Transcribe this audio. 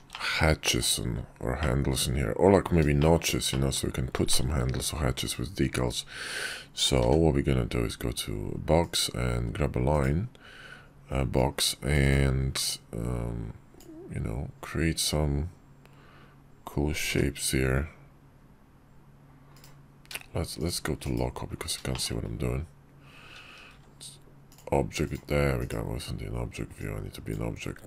hatches or handles in here, or like maybe notches, you know, so we can put some handles or hatches with decals. So what we're gonna do is go to box and grab a line box and you know, create some cool shapes here. Let's go to local because I can't see what I'm doing. Object, there we go. I wasn't in object view, I need to be in object.